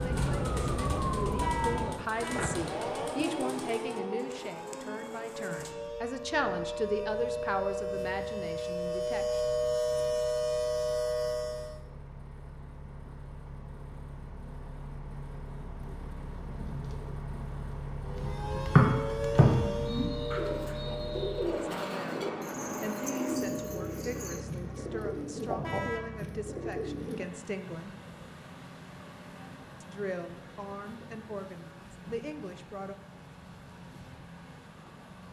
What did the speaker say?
Hide and seek, each one taking a new shape turn by turn, as a challenge to the other's powers of imagination and detection. And these set to work vigorously to stir up a strong feeling of disaffection against England. Drilled, armed, and organized, the English brought